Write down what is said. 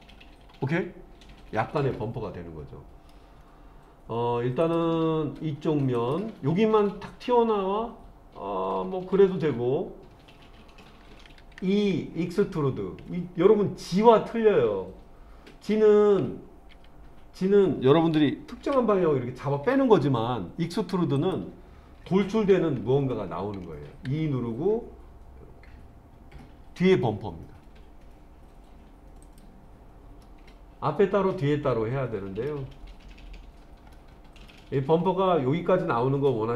오케이? 약간의 범퍼가 되는 거죠. 일단은 이쪽 면 여기만 탁 튀어나와 뭐 그래도 되고, 이 익스트루드, 여러분 G와 틀려요. G는 여러분들이 특정한 방향으로 이렇게 잡아 빼는 거지만, 익스트루드는 돌출되는 무언가가 나오는 거예요. E 누르고 뒤에 범퍼입니다. 앞에 따로 뒤에 따로 해야 되는데요. 이 범퍼가 여기까지 나오는 거 원하시면